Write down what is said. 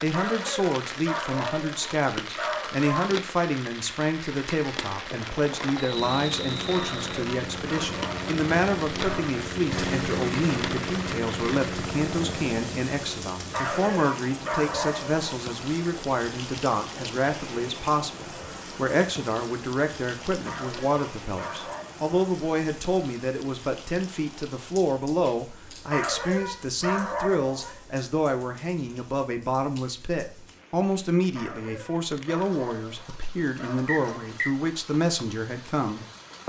100 swords leaped from 100 scabbards, and 100 fighting men sprang to the tabletop and pledged me their lives and fortunes to the expedition. In the matter of equipping a fleet to enter Olene, the details were left to Cantos Can and Exodon. The former agreed to take such vessels as we required into dock as rapidly as possible, where Exodar would direct their equipment with water propellers. Although the boy had told me that it was but 10 feet to the floor below, I experienced the same thrills as though I were hanging above a bottomless pit. Almost immediately a force of yellow warriors appeared in the doorway through which the messenger had come.